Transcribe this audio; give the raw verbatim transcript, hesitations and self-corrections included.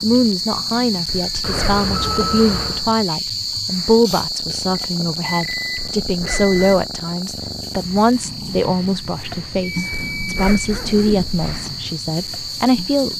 The moon was not high enough yet to dispel much of the gloom of the twilight, and bull-bats were circling overhead, dipping so low at times that once they almost brushed her face. "It's promises to the utmost," she said, "and I feel